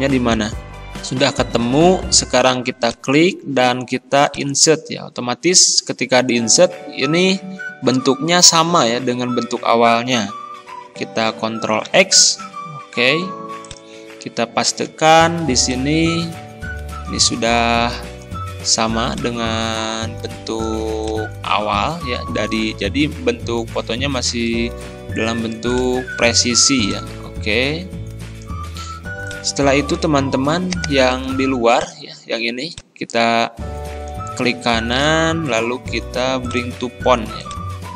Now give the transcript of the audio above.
di mana. Sudah ketemu, sekarang kita klik dan kita insert ya. Otomatis ketika di insert ini bentuknya sama ya dengan bentuk awalnya. Kita Ctrl X. Oke. Kita pastekan di sini. Ini sudah sama dengan bentuk awal ya. Jadi bentuk fotonya masih dalam bentuk presisi ya. Oke. Setelah itu teman-teman yang di luar ya, yang ini kita klik kanan lalu kita bring to font ya.